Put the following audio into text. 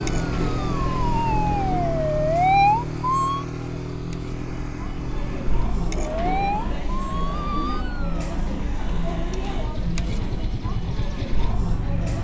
(no speech)